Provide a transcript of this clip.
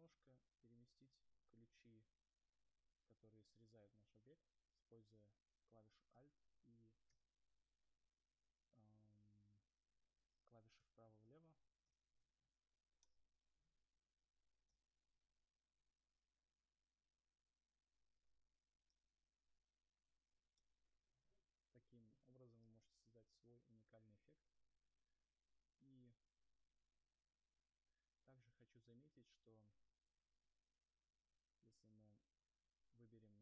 окошко переместить ключи, которые срезают наш объект, используя клавишу Alt и клавиши вправо-влево. Таким образом вы можете создать свой уникальный эффект. И также хочу заметить, что если мы выберем